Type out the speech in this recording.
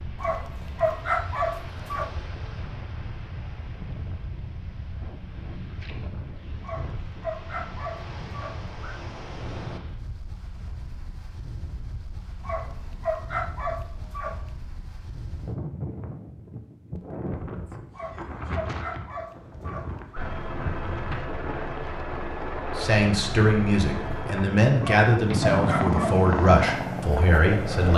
Sang stirring music, and the men gathered themselves for the forward rush. Full Harry said